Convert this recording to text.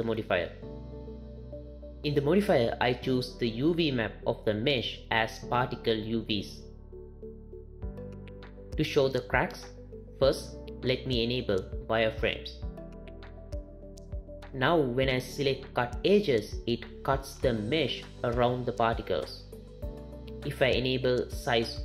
modifier. In the modifier, I choose the UV map of the mesh as particle UVs. To show the cracks, first let me enable wireframes. Now when I select cut edges, it cuts the mesh around the particles. If I enable size